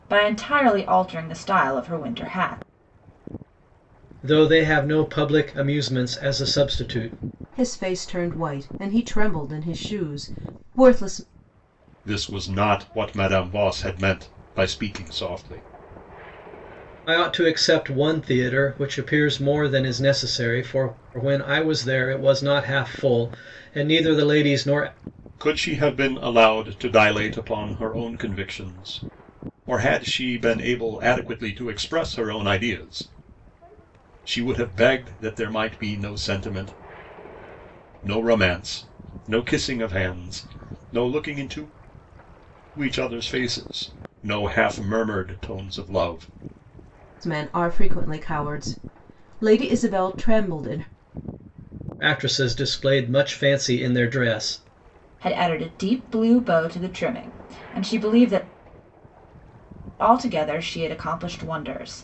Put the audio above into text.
by entirely altering the style of her winter hat. Though they have no public amusements as a substitute. His face turned white, and he trembled in his shoes. Worthless. This was not what Madame Voss had meant by speaking softly. I ought to accept one theatre, which appears more than is necessary, for when I was there it was not half full, and neither the ladies nor... Could she have been allowed to dilate upon her own convictions? Or had she been able adequately to express her own ideas? She would have begged that there might be no sentiment, no romance, no kissing of hands, no looking into each other's faces, no half-murmured tones of love. Men are frequently cowards. Lady Isabel trembled in her. Actresses displayed much fancy in their dress. Had added a deep blue bow to the trimming, and she believed that altogether she had accomplished wonders.